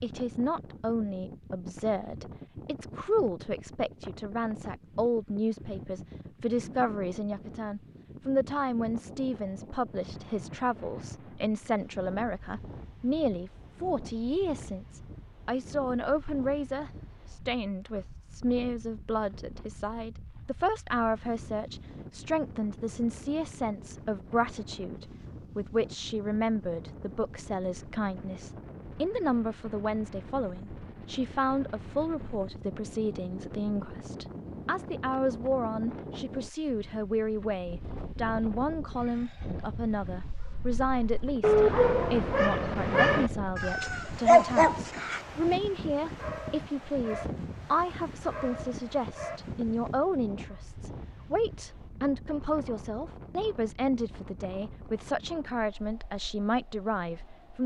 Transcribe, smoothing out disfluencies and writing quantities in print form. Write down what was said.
It is not only absurd, it's cruel to expect you to ransack old newspapers for discoveries in Yucatan from the time when Stevens published his travels in Central America, nearly 40 years since. I saw an open razor, stained with smears of blood at his side. The first hour of her search strengthened the sincere sense of gratitude with which she remembered the bookseller's kindness. In the number for the Wednesday following, she found a full report of the proceedings at the inquest. As the hours wore on, she pursued her weary way, down one column and up another, resigned at least, if not quite reconciled yet, to her task. Remain here, if you please. I have something to suggest in your own interests. Wait and compose yourself. Neighbours ended for the day with such encouragement as she might derive